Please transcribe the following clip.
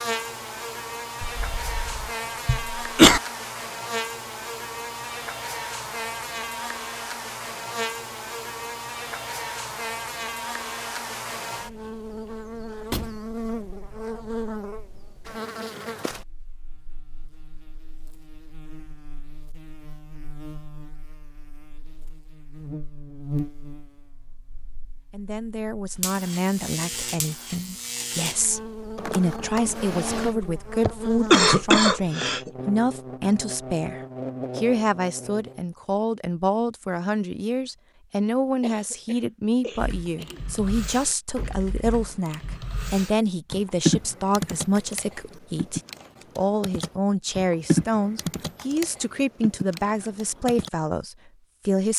And then there was not a man that lacked anything. Yes, in a trice it was covered with good food and strong drink, enough and to spare. Here have I stood and called and bawled for 100 years, and no one has heeded me but you. So he just took a little snack, and then he gave the ship's dog as much as it could eat. All his own cherry stones, he used to creep into the bags of his playfellows, fill his